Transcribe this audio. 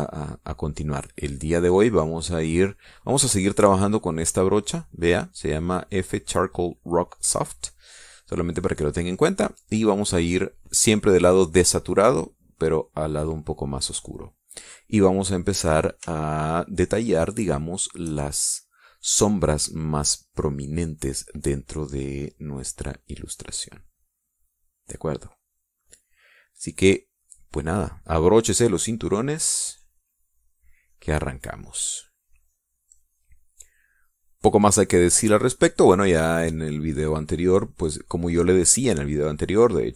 a continuar. El día de hoy vamos a seguir trabajando con esta brocha. Vea, se llama F Charcoal Rock Soft. Solamente para que lo tenga en cuenta. Y vamos a ir siempre del lado desaturado, pero al lado un poco más oscuro. Y vamos a empezar a detallar, digamos, las sombras más prominentes dentro de nuestra ilustración. ¿De acuerdo? Así que, pues nada, abróchese los cinturones que arrancamos. Poco más hay que decir al respecto. Bueno, ya en el video anterior, pues como yo le decía en el video anterior, de